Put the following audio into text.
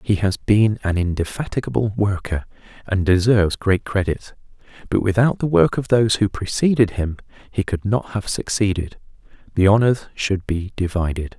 He has been an indefatigable worker and deserves great credit, but without the work of those who preceded him, he could not have succeeded. The honours should be divided.